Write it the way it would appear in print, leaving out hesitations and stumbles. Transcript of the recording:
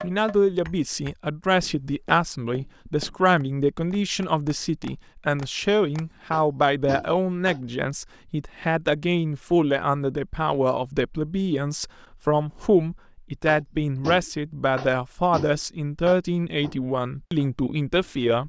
Rinaldo degli Abissi addressed the assembly, describing the condition of the city and showing how by their own negligence it had again fallen under the power of the plebeians, from whom it had been wrested by their fathers in 1381, willing to interfere